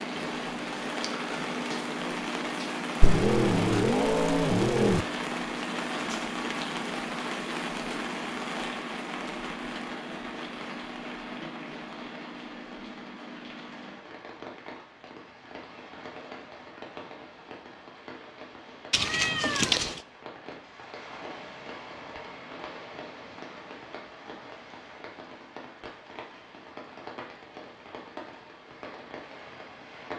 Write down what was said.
(no speech)